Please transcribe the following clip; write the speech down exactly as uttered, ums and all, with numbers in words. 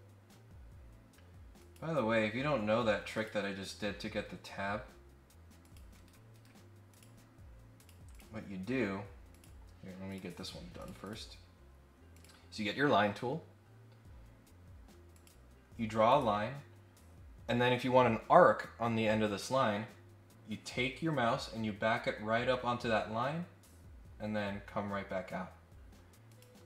By the way, if you don't know that trick that I just did to get the tab, what you do, here, let me get this one done first. So you get your line tool, you draw a line, and then if you want an arc on the end of this line, you take your mouse and you back it right up onto that line and then come right back out.